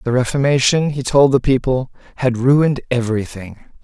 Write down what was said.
The Reformation, he told the people, had ruined everything.